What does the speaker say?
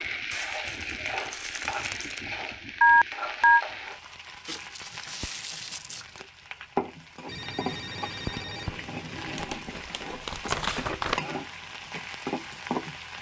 (no speech)